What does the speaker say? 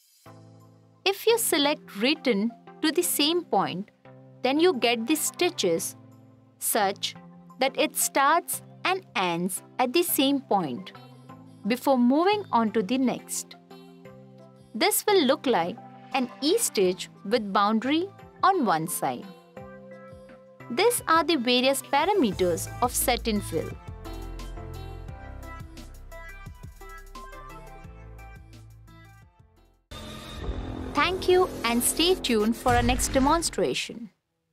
If you select Return to the same point, then you get the stitches such that it starts and ends at the same point before moving on to the next. This will look like an E-stitch with boundary on one side. These are the various parameters of Satin Fill. Thank you and stay tuned for our next demonstration.